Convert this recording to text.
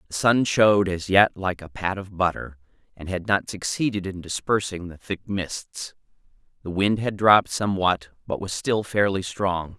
The sun showed as yet like a pat of butter, and had not succeeded in dispersing the thick mists. The wind had dropped somewhat, but was still fairly strong.